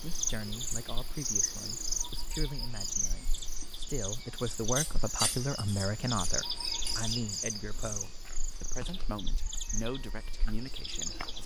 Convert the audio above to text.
This journey, like all previous ones, was purely imaginary. Still, it was the work of a popular American author. I mean Edgar Poe. At the present moment, no direct communication has